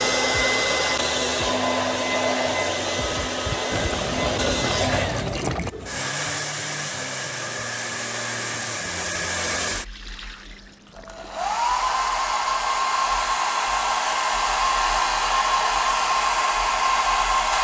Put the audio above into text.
(no speech)